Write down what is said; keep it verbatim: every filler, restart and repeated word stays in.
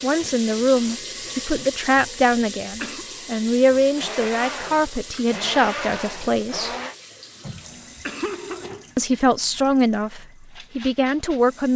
Once in the room, he put the trap down again, and rearranged the rag carpet he had shoved out of place. As he felt strong enough, he began to work on